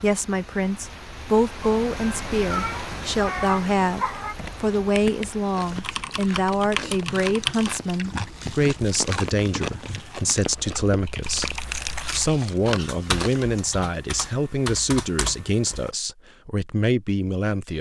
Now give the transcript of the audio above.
Yes, my prince, both bow and spear shalt thou have, for the way is long, and thou art a brave huntsman. The greatness of the danger, and said to Telemachus, some one of the women inside is helping the suitors against us, or it may be Melanthius.